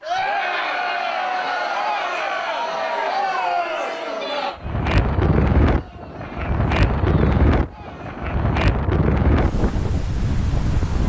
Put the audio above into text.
(no speech)